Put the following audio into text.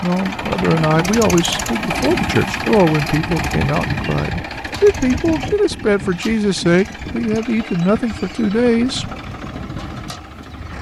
Mother and I, we always stood before the church door when people came out and cried, "Good people, get us bread for Jesus' sake. We have eaten nothing for 2 days."